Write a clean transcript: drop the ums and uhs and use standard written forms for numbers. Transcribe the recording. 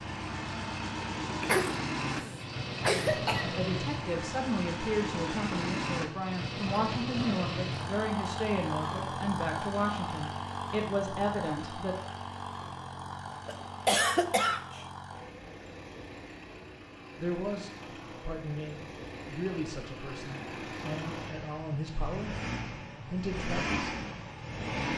A detective suddenly appeared to accompany Mr. O'Brien from Washington to Norfolk during his stay in Norfolk and back to Washington. It was evident that there was, pardon me, really such a person, and at all in his power, hinted twice.